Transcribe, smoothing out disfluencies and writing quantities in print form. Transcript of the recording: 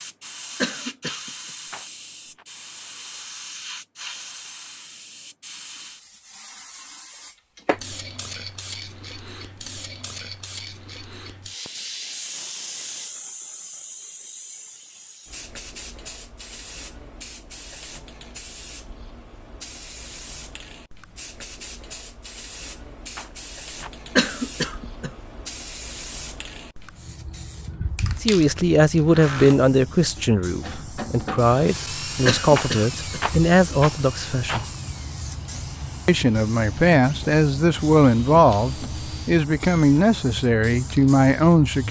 Seriously, as he would have been under a Christian roof, and cried, and was comforted, in as orthodox fashion. Of my past, as this will involve, is becoming necessary to my own security.